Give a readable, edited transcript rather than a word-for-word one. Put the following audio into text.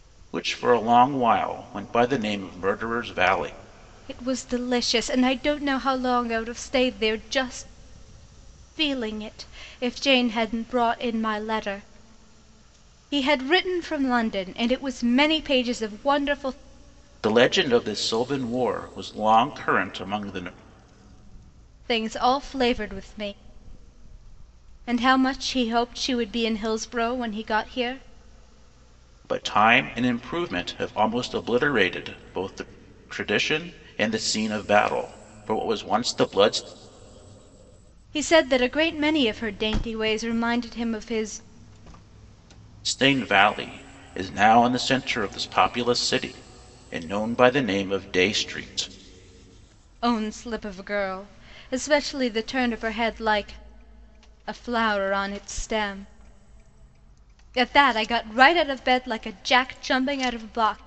which for a long while went by the name of Murderers' Valley. It was delicious, and I don't know how long I would have stayed there just feeling it if Jane hadn't brought in my letter. He had written from London, and it was many pages of wonderful... The legend of this Sylvan war was long current among the... things all flavored with me. And how much he hoped she would be in Hillsboro when he got here. But time and improvement have almost obliterated both the tradition and the scene of battle for what was once the blood... He said that a great many of her dainty ways reminded him of his... Stained Valley is now in the center of this populous city and known by the name of Dey Street. Own slip of a girl, especially the turn of her head like a flower on its stem. At that I got right out of bed like a jack jumping out of a box.